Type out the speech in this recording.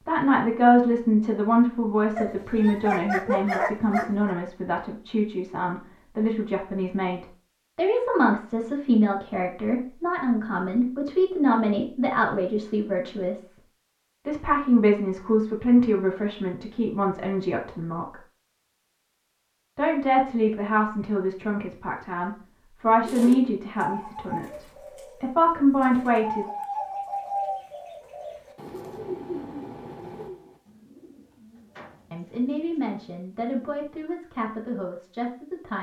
That night the girls listened to the wonderful voice of the prima donna whose name has become synonymous with that of Choo-Choo-san, the little Japanese maid. There is amongst us a female character, not uncommon, which we denominate the outrageously virtuous. This packing business calls for plenty of refreshment to keep one's energy up to the mark. Don't dare to leave the house until this trunk is packed, Anne, for I shall need you to help me sit on it. If our combined weight is... It may be mentioned that a boy threw his cap at the host just at the time